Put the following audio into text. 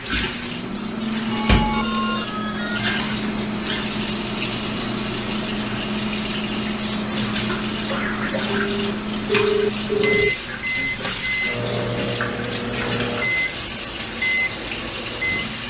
(no speech)